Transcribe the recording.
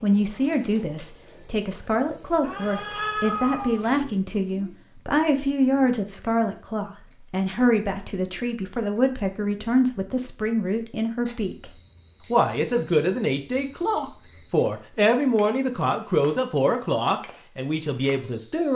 When you see her do this, take a scarlet cloak, or, if that be lacking to you, buy a few yards of scarlet cloth, and hurry back to the tree before the woodpecker returns with the spring root in her beak." "Why, it's as good as an 8-day clock, for every morning the cock crows at 4 o'clock, and we shall be able to stir